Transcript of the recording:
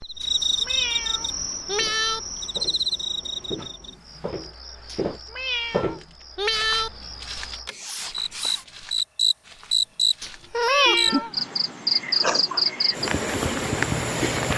(no speech)